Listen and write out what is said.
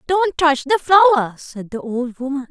"Don't touch the flower," said the old woman.